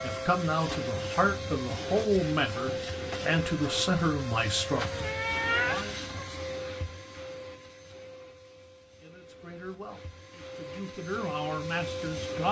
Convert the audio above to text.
have come now to the heart of the whole matter and to the center of my struggle. In its greater wealth, to Jupiter, our master's God.